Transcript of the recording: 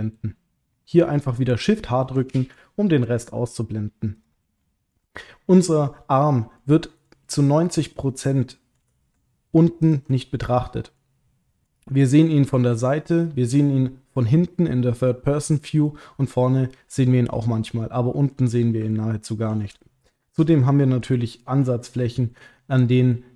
Hier einfach wieder Shift-H drücken, um den Rest auszublenden. Unser Arm wird zu 90% unten nicht betrachtet. Wir sehen ihn von der Seite, wir sehen ihn von hinten in der Third-Person-View und vorne sehen wir ihn auch manchmal, aber unten sehen wir ihn nahezu gar nicht. Zudem haben wir natürlich Ansatzflächen, an denen